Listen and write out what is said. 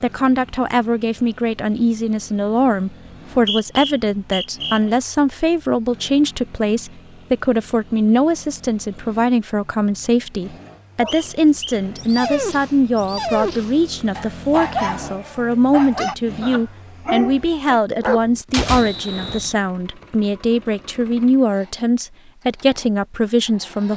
Their conduct, however, gave me great uneasiness and alarm, for it was evident that, unless some favorable change took place, they could afford me no assistance in providing for our common safety. At this instant, another sudden yaw brought the region of the forecastle for a moment into view, and we beheld at once the origin of the sound. Near daybreak to renew our attempts at getting up provisions from the